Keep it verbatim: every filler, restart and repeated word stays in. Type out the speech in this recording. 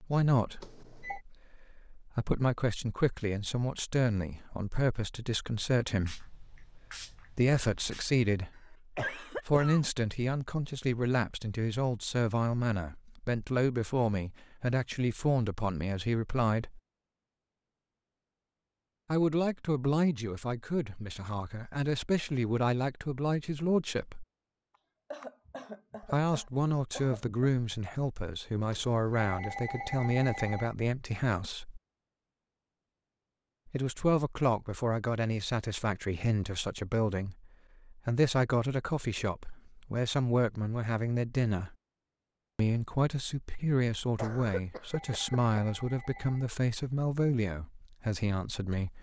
Why not? I put my question quickly and somewhat sternly, on purpose to disconcert him. The effort succeeded. For an instant he unconsciously relapsed into his old servile manner, bent low before me, and actually fawned upon me as he replied, "I would like to oblige you if I could, Mister Harker, and especially would I like to oblige his lordship." I asked one or two of the grooms and helpers whom I saw around if they could tell me anything about the empty house. It was twelve o'clock before I got any satisfactory hint of such a building, and this I got at a coffee shop, where some workmen were having their dinner. Me in quite a superior sort of way, such a smile as would have become the face of Malvolio, as he answered me,